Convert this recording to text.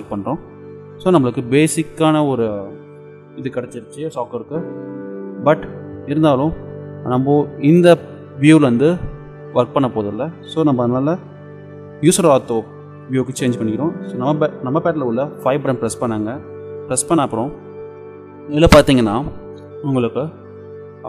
பண்ணுறோம். ஸோ நம்மளுக்கு பேசிக்கான ஒரு இது கிடச்சிருச்சு சாக்கருக்கு. பட் இருந்தாலும் நம்ம இந்த வியூலேருந்து ஒர்க் பண்ண போதில்லை. ஸோ நம்ம அதனால் யூசர் ஆத்தோ வியூக்கு சேஞ்ச் பண்ணிக்கிறோம். ஸோ நம்ம பேட்டில் உள்ள 5 பட்டன் ப்ரெஸ் பண்ண அப்புறம் இதில் பார்த்தீங்கன்னா உங்களுக்கு